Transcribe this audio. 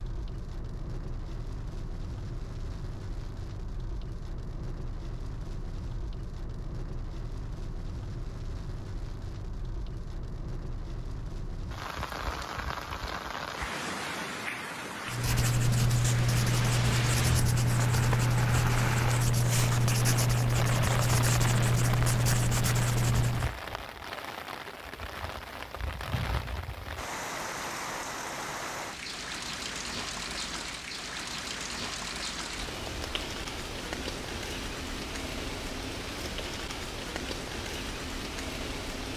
(no speech)